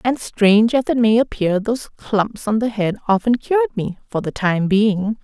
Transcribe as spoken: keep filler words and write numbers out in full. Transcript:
And strange as it may appear, those clumps on the head often cured me, for the time being,